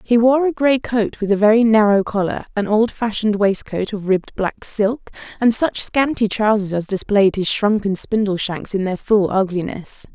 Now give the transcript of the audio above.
He wore a grey coat with a very narrow collar, an old-fashioned waistcoat of ribbed black silk, and such scanty trousers as displayed his shrunken spindle shanks in their full ugliness.